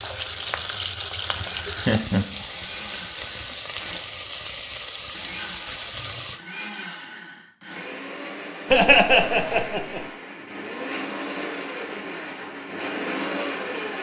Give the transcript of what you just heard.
(no speech)